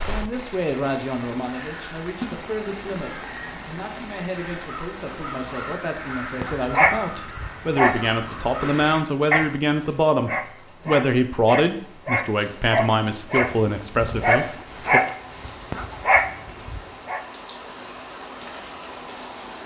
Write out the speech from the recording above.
In this way, Rajon Romanovich, I reached the furthest limit. Knocking my head against the post, I pulled myself up, asking myself what I was about. Whether he began at the top of the mounds or whether he began at the bottom. Whether he prodded, Mr. Wegg's pantomime is skillful and expressive, eh?